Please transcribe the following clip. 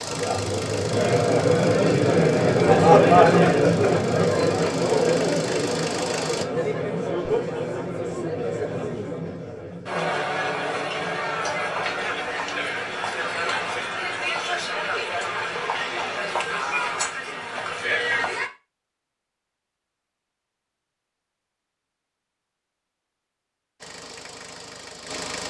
(no speech)